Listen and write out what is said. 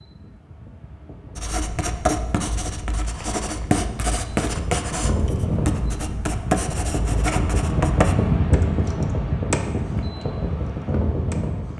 (no speech)